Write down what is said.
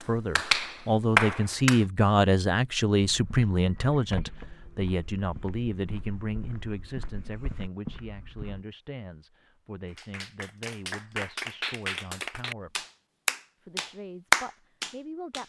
further. Although they conceive God as actually supremely intelligent, they yet do not believe that he can bring into existence everything which he actually understands, for they think that they would best destroy God's power. For the charades, but maybe we'll get